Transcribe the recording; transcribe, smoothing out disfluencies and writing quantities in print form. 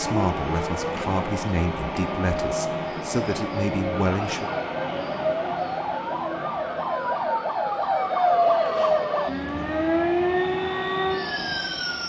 marble let us carve his name in deep letters, so that it may be well enshrined.